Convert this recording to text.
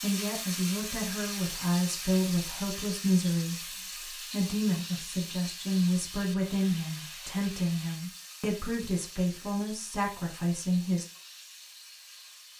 and yet as he looked at her with eyes filled with hopeless misery, a demon of suggestion whispered within him, tempting him. He had proved his faithfulness, sacrificing his